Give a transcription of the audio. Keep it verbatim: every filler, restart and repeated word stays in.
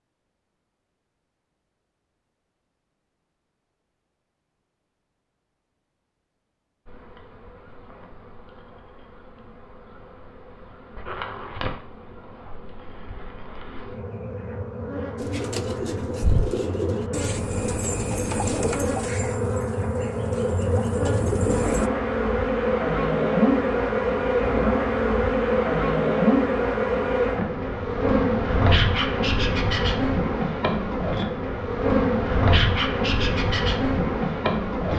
(no speech)